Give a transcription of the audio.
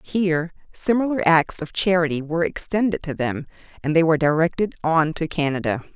Here, similar acts of charity were extended to them, and they were directed on to Canada.